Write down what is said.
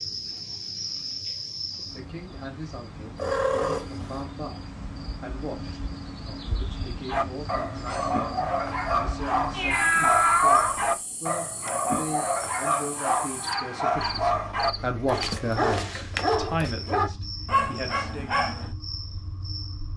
The king and his uncle went to Farm Bath and washed, after which they gave all thanks to God. The servants said, well, they enjoyed their feet to their sufficiency, and washed their hands. Time at least he had staked.